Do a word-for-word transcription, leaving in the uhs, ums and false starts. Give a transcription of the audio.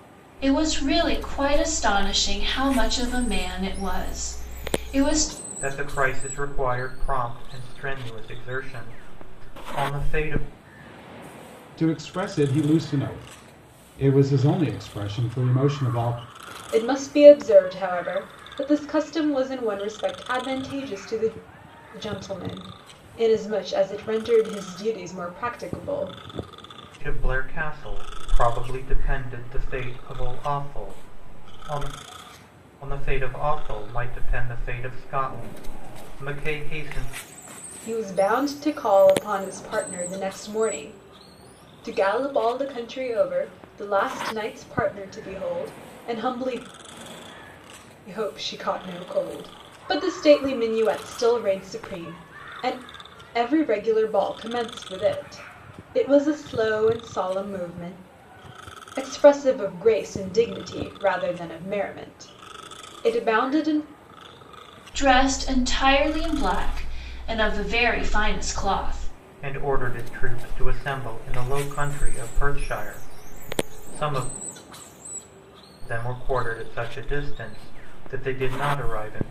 It was really quite astonishing how much of a man it was. It was that the crisis required prompt and strenuous exertion. On the fate of... To express it, he loosed an oath. It was his only expression for emotion of all. It must be observed, however, that this custom was in one respect advantageous to the gentleman, inasmuch as it rendered his duties more practicable. Of Blair Castle probably depended the fate of old Athol. On, on the fate of Athol might depend the fate of Scotland. Mackay hastened. He was bound to call upon his partner the next morning, to gallop all the country over, the last knight's partner to behold, and humbly I hope she caught no cold. But the stately minuet still reigned supreme, and every regular ball commenced with it. It was a slow and solemn movement, expressive of grace and dignity rather than of merriment. It abounded in dressed entirely in black, and of the very finest cloth, and ordered its troops to assemble in the low country of Perthshire. Some of them were quartered at such a distance that they did not arrive in